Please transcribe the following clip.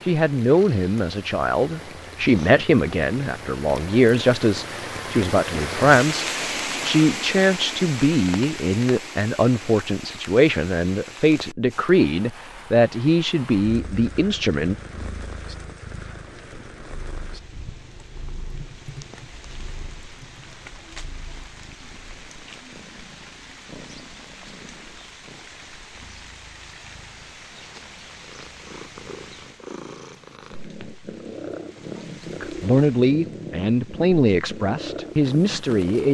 She had known him as a child. She met him again after long years, just as she was about to leave France. She chanced to be in an unfortunate situation, and fate decreed that he should be the instrument learnedly and plainly expressed his mystery